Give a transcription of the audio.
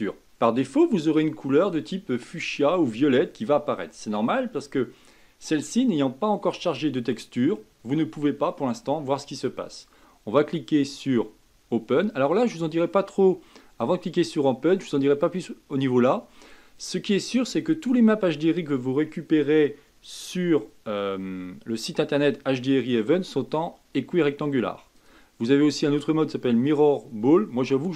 Par défaut, vous aurez une couleur de type fuchsia ou violette qui va apparaître. C'est normal parce que celle-ci n'ayant pas encore chargé de texture, vous ne pouvez pas pour l'instant voir ce qui se passe. On va cliquer sur Open. Alors là, je ne vous en dirai pas trop. Avant de cliquer sur Open, je ne vous en dirai pas plus au niveau là. Ce qui est sûr, c'est que tous les maps HDRI que vous récupérez sur le site internet HDRI Event sont en équirectangular. Vous avez aussi un autre mode qui s'appelle Mirror Ball. Moi, j'avoue